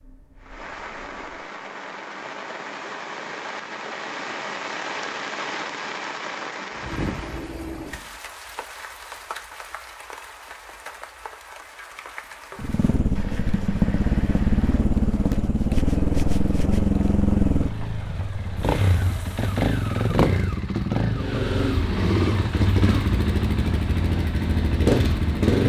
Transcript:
(no speech)